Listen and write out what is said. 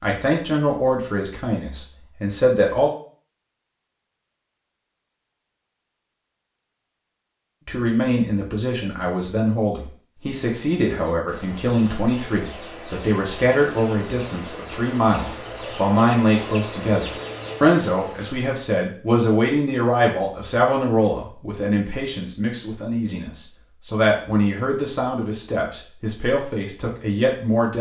I thanked General Ord for his kindness, and said that all to remain in the position I was then holding. He succeeded, however, in killing 23, but they were scattered over a distance of 3 miles, while mine lay close together. Lorenzo, as we have said, was awaiting the arrival of Savonarola with an impatience mixed with uneasiness, so that, when he heard the sound of his steps, his pale face took a yet more